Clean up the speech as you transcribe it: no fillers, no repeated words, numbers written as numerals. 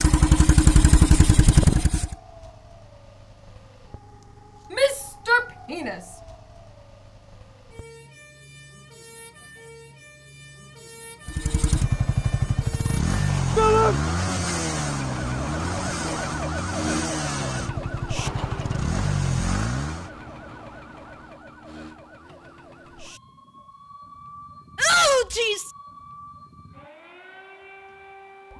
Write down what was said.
Mr. Penis. Oh, jeez!